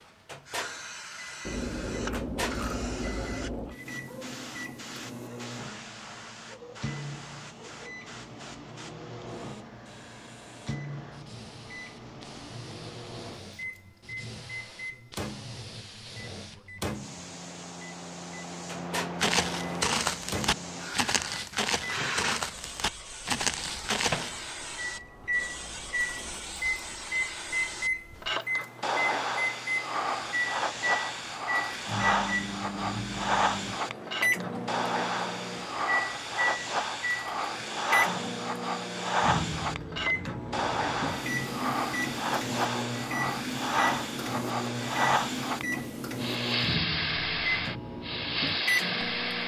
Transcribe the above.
(no speech)